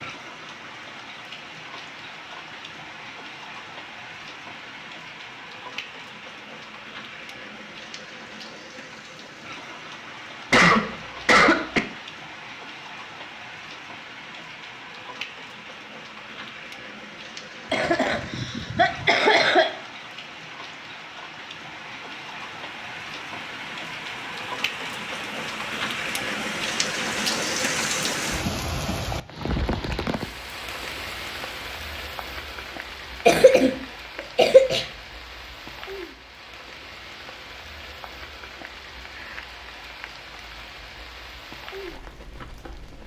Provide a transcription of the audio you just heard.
(no speech)